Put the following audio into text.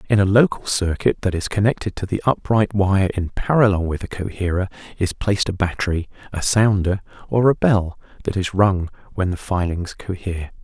In a local circuit that is connected to the upright wire in parallel with the coherer is placed a battery, a sounder, or a bell that is rung when the filings cohere.